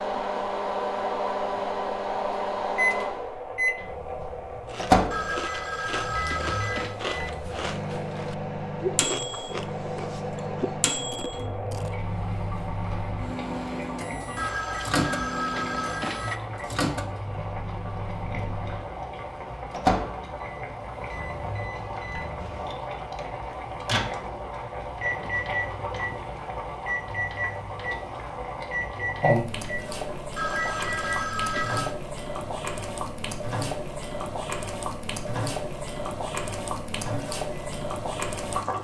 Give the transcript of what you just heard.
(no speech)